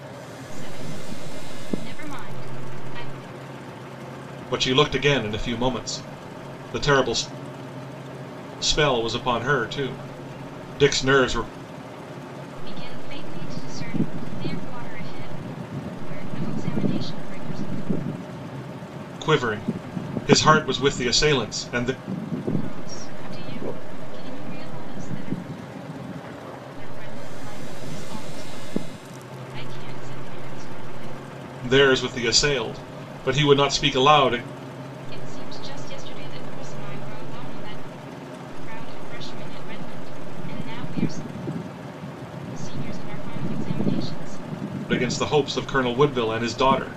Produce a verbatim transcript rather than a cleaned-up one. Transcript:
Never mind. I... But she looked again in a few moments. The terrible spell was upon her, too. Dick's nerves were... Begin faintly to discern clear water ahead, where no examination breakers are. Quivering. His heart was with the assailants, and the... theirs with the assailed, but he would not speak aloud. It seems just yesterday that Chris and I were alone in that crowd of freshmen at Redmond, and now we are seniors in our final examinations. Against the hopes of Colonel Woodville and his daughter.